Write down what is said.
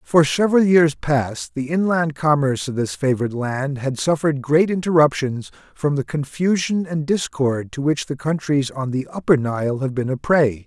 For several years past, the inland commerce of this favored land had suffered great interruptions from the confusion and discord to which the countries on the Upper Nile have been a prey.